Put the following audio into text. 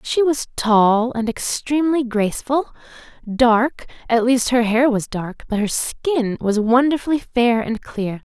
She was tall and extremely graceful, dark, at least her hair was dark, but her skin was wonderfully fair and clear.